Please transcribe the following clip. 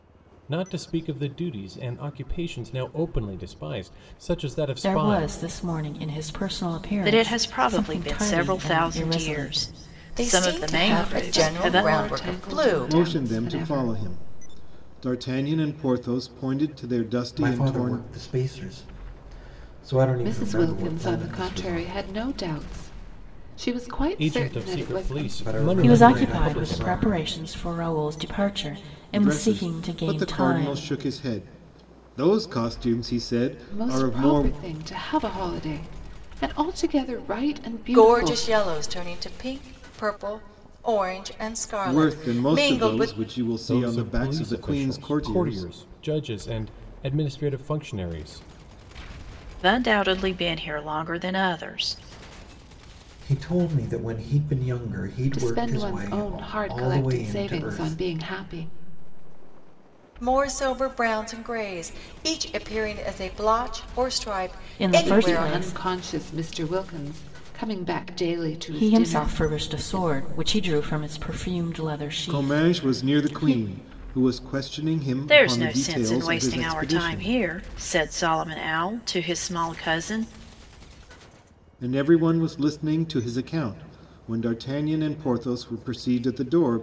Not to speak of the duties and occupations now openly despised, such as that of spy. There was this morning in his personal appearance. But it has probably been several thousand years. Some of the main groups a general groundwork of blue. Motioned them to follow him. D'Artagnan and Porthos pointed to their dusty and torn... worked the spacers, so I don't even Mrs. Wilkins, on the contrary, had no doubts. She was quite certain that it was... He was occupied with the preparations for Raoul's departure, and was seeking to gain time. But the cardinal shook his head. Those costumes, he said, are of more... Most proper thing to have a holiday, and altogether right and beautiful. Gorgeous yellows turning to pink, purple, orange, and scarlet. Worth than most of those which you will see on the backs of the Queen's courtiers, judges, and administrative functionaries. They've undoubtedly been here longer than others. He told me that when he'd been younger, he'd worked his way all the way into Earth. On being happy. More sober browns and grays, each appearing as a blotch or stripe. In the first place, unconscious Mr. Wilkins, coming back daily to his dinner. He himself furbished a sword, which he drew from its perfumed leather sheath. Comminges was near the Queen, who was questioning him There's no sense in wasting our time here, said Solomon Owl to his small cousin. And everyone was listening to his account, when D'Artagnan and Porthos were perceived at the door